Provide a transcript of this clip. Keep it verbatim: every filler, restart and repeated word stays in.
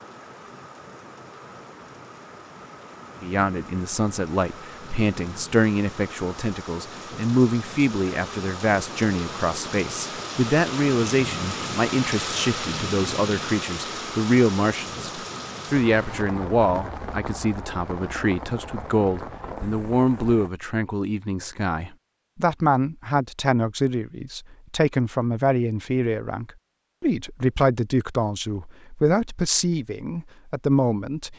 beyond it, in the sunset light, panting, stirring ineffectual tentacles, and moving feebly after their vast journey across space. With that realization, my interest shifted to those other creatures, the real Martians. Through the aperture in the wall, I could see the top of a tree touched with gold, and the warm blue of a tranquil evening sky. That man had ten auxiliaries, taken from a very inferior rank. Read, replied the Duc d'Anjou, without perceiving, at the moment,